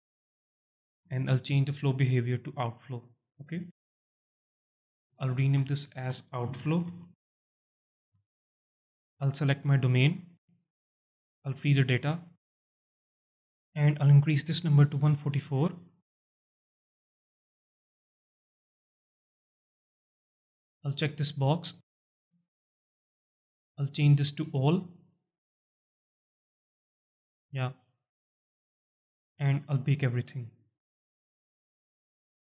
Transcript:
and I'll change the flow behavior to outflow. Okay, I'll rename this as outflow. I'll select my domain, I'll free the data, and I'll increase this number to 144. I'll check this box. I'll change this to all. Yeah. And I'll pick everything.